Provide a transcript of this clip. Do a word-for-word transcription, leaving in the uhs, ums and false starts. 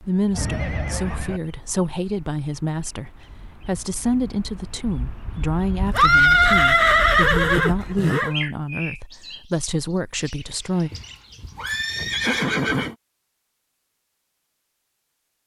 The minister, so feared, so hated by his master, has descended into the tomb, drawing after him the king, whom he would not leave alone on earth, lest his work should be destroyed.